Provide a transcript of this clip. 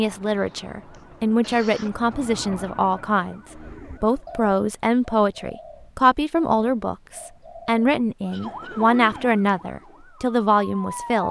literature, in which are written compositions of all kinds, both prose and poetry, copied from older books, and written in, one after another, till the volume was filled.